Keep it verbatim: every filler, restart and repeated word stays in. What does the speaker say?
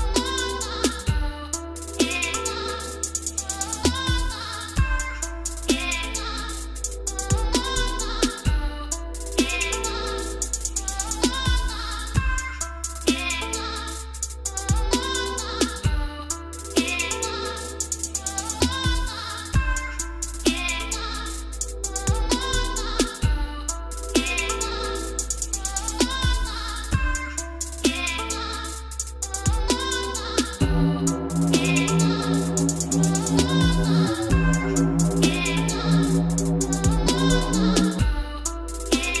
(no speech)